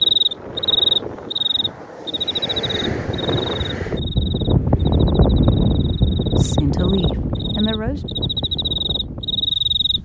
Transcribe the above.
Scent a leaf, and the rose